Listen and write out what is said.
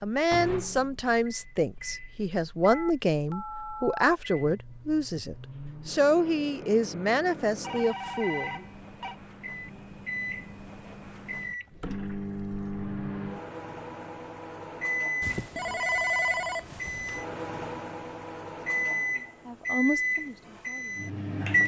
A man sometimes thinks he has won the game who afterward loses it. So he is manifestly a fool. I've almost finished recording.